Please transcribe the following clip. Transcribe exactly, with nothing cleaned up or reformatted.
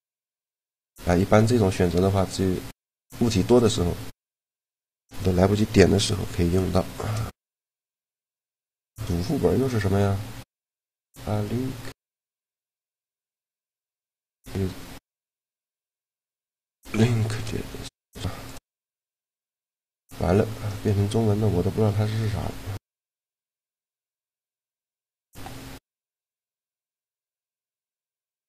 啊，一般这种选择的话，只有物体多的时候，都来不及点的时候可以用到。主副本又是什么呀？啊 ，link， link 这个完了，变成中文的我都不知道它是啥了。